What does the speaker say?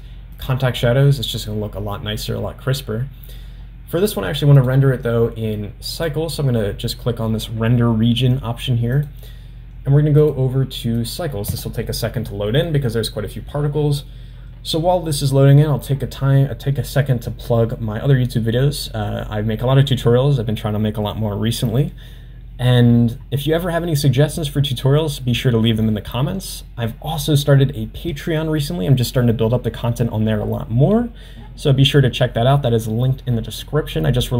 contact shadows, it's just going to look a lot nicer, a lot crisper. For this one, I actually want to render it though in cycle, so I'm going to just click on this render region option here, and we're going to go over to cycles. This will take a second to load in because there's quite a few particles. So while this is loading in, I'll take a second to plug my other YouTube videos. I make a lot of tutorials. I've been trying to make a lot more recently. And if you ever have any suggestions for tutorials, be sure to leave them in the comments. I've also started a Patreon recently. I'm just starting to build up the content on there a lot more. So be sure to check that out. That is linked in the description. I just released